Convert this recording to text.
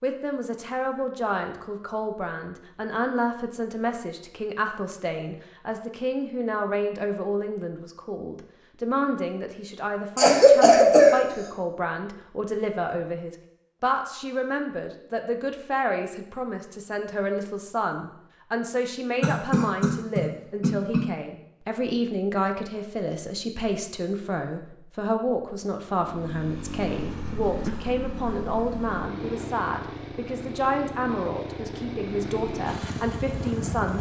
With them was a terrible giant called Colbrand, and Anlaf had sent a message to King Athelstane, as the king who now reigned over all England was called, demanding that he should either find a champion to fight with Colbrand or deliver over his kingdom. But she remembered that the good fairies had promised to send her a little son, and so she made up her mind to live until he came. Every evening Guy could hear Phyllis as she paced to and fro, for her walk was not far from the hermit's cave. He came upon an old man who was sad because the giant Ameraunt was keeping his daughter and 15 sons